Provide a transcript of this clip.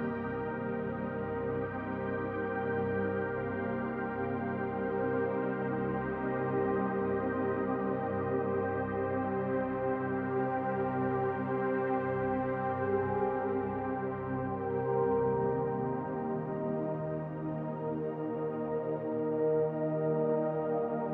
(no speech)